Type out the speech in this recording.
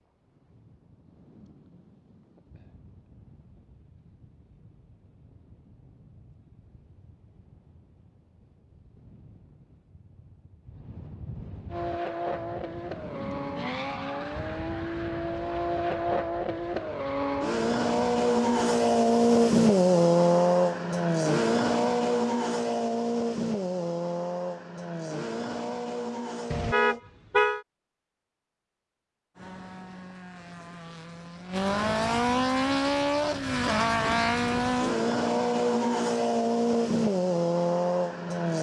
(no speech)